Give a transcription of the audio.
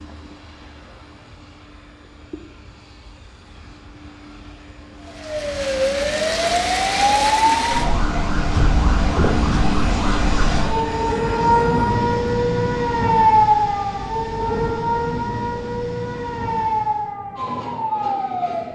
(no speech)